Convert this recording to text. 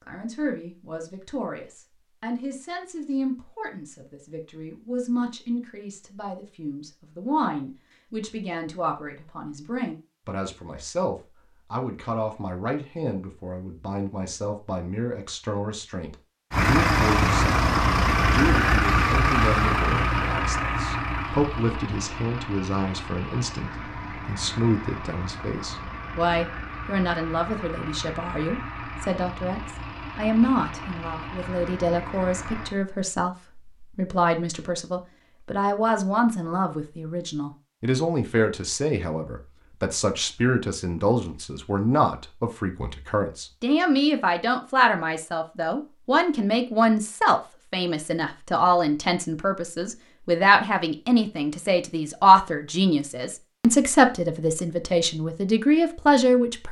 Clarence Hervey was victorious, and his sense of the importance of this victory was much increased by the fumes of the wine, which began to operate upon his brain. But as for myself, I would cut off my right hand before I would bind myself by mere external restraint. Pope lifted his hand to his eyes for an instant and smoothed it down his face. Why, you are not in love with her ladyship, are you? Said Dr. X. I am not in love with Lady Delacour's picture of herself, replied Mr. Percival, but I was once in love with the original. It is only fair to say, however, that such spirituous indulgences were not of frequent occurrence. Damn me if I don't flatter myself, though. One can make oneself famous enough to all intents and purposes without having anything to say to these author geniuses. Prince accepted of this invitation with a degree of pleasure which